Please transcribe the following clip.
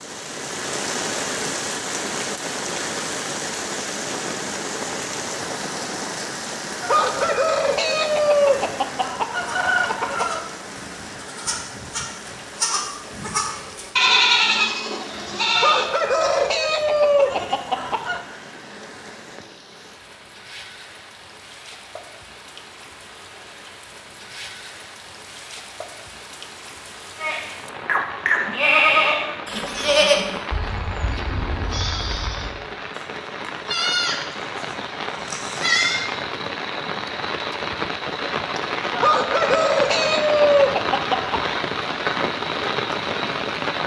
(no speech)